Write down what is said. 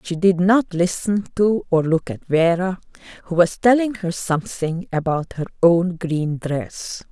She did not listen to or look at Vera, who was telling her something about her own green dress.